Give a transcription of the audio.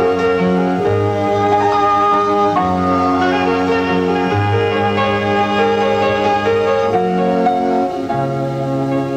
(no speech)